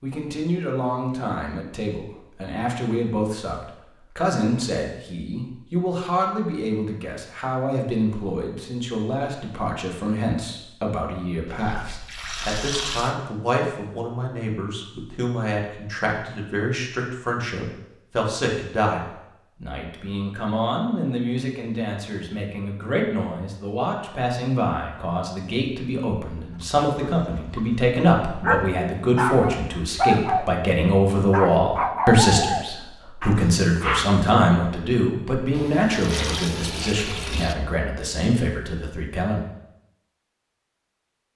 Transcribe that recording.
We continued a long time at table, and after we had both supped, "Cousin," said he, "you will hardly be able to guess how I have been employed since your last departure from hence, about a year past." At this time, the wife of one of my neighbors, with whom I had contracted a very strict friendship, fell sick and died. Night being come on, and the music and dancers making a great noise, the watch passing by caused the gate to be opened, and some of the company to be taken up, but we had the good fortune to escape by getting over the wall. Her sisters, who considered for some time what to do, but being naturally of a good disposition, having granted the same favor to the 3 Kellan.